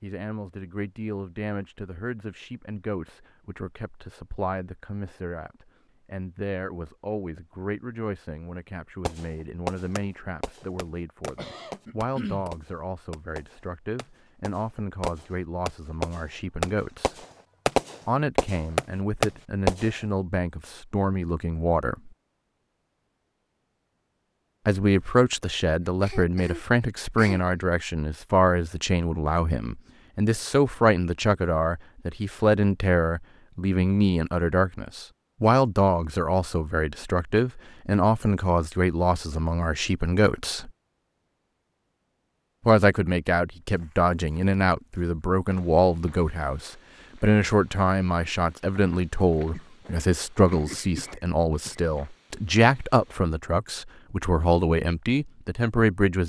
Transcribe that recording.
These animals did a great deal of damage to the herds of sheep and goats, which were kept to supply the commissariat, and there was always great rejoicing when a capture was made in one of the many traps that were laid for them. Wild dogs are also very destructive, and often cause great losses among our sheep and goats. On it came, and with it an additional bank of stormy-looking water. As we approached the shed, the leopard made a frantic spring in our direction as far as the chain would allow him, and this so frightened the chukadar that he fled in terror, leaving me in utter darkness. Wild dogs are also very destructive, and often cause great losses among our sheep and goats. Far as I could make out, he kept dodging in and out through the broken wall of the goat house, but in a short time my shots evidently told, as his struggles ceased and all was still. Jacked up from the trucks, which were hauled away empty, the temporary bridge was